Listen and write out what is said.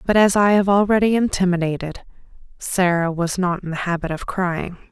But as I have already intimated, Sarah was not in the habit of crying.